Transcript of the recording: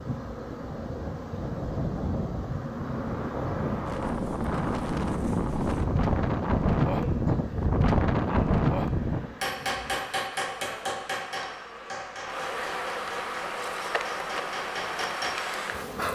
(no speech)